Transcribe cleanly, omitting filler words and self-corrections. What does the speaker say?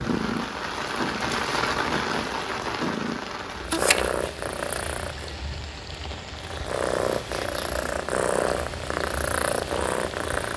(no speech)